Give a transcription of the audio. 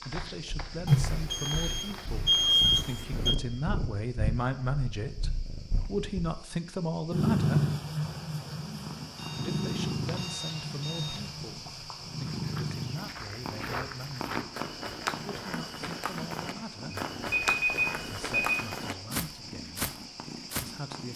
and if they should then send for more people, thinking that in that way they might manage it, would he not think them all the madder? And if they should then send for more people, thinking that in that way they might manage it, would he not think them all the madder? And set matters right again, as had the